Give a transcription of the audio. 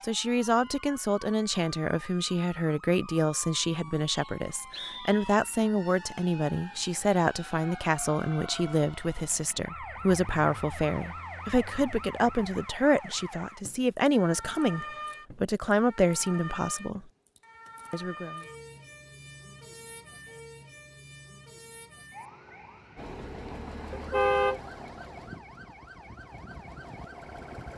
So she resolved to consult an enchanter of whom she had heard a great deal since she had been a shepherdess, and without saying a word to anybody, she set out to find the castle in which he lived with his sister, who was a powerful fairy. "If I could but get up into the turret," she thought, "to see if anyone is coming." But to climb up there seemed impossible. As we're growing.